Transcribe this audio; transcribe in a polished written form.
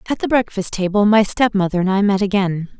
At the breakfast table, my stepmother and I met again.